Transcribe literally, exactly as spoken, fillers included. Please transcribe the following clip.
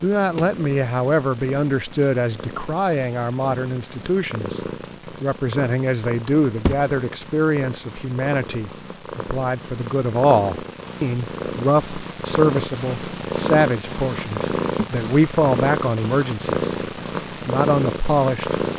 Do not let me, however, be understood as decrying our modern institutions, representing as they do the gathered experience of humanity applied for the good of all, in rough, serviceable, savage portions, that we fall back on emergencies, not on the polished,